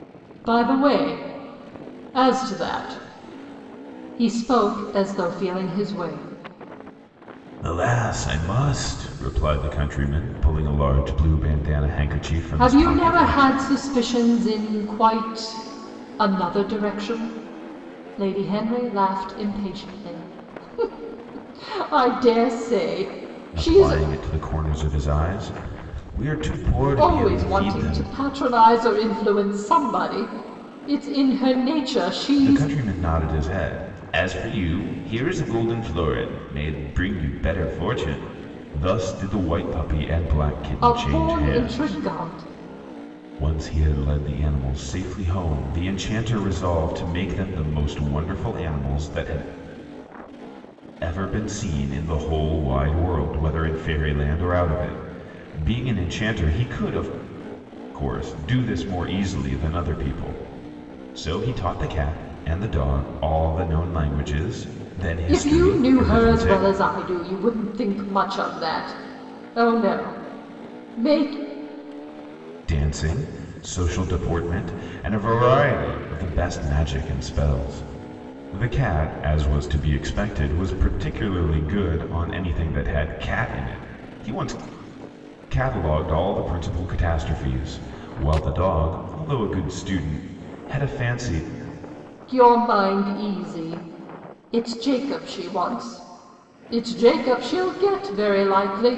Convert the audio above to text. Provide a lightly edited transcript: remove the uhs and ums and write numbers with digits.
By the way, as to that, he spoke as though feeling his way. Alas, I must, replied the countryman, pulling a large blue bandana handkerchief from his pocket. Have you never had suspicions in quite another direction? Lady Henry laughed impatiently. I dare say. Applying it to the corners of his eyes. We are too poor to always wanting to patronize or influence somebody. It's in her nature. The countryman nodded his head. As for you, here is a golden florin. May it bring you better fortune. Thus did the white puppy and black kitten change hands. Once he had led the animals safely home, the enchanter resolved to make them the most wonderful animals that had ever been seen in the whole wide world, whether in fairyland or out of it. Being an enchanter, he could, of course, do this more easily than other people. So he taught the cat and the dog all the known languages, then history. If you knew her as well as I do, you wouldn't think much of that. Oh no. Dancing, social deportment, and a variety of the best magic and spells. The cat, as was to be expected, was particularly good on anything that had cat in it. He once catalogued all the principal catastrophes, while the dog, although a good student, had a fancy. Your mind easy. It's Jacob she wants. It's Jacob she'll get, very likely.